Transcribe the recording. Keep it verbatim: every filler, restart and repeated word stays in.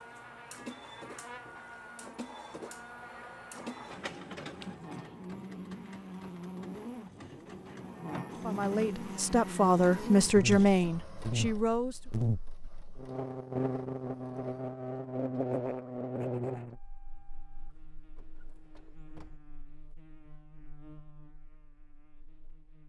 By my late stepfather, Mister Germain. She rose to...